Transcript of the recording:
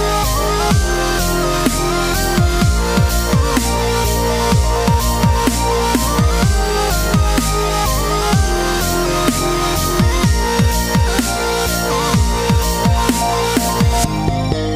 (no speech)